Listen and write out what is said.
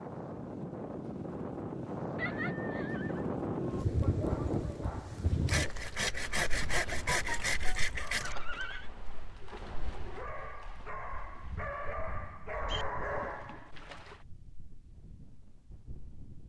(no speech)